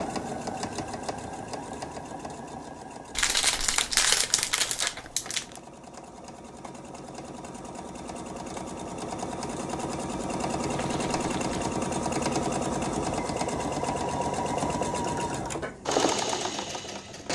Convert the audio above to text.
(no speech)